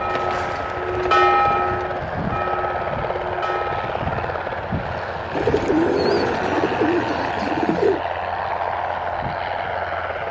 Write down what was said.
(no speech)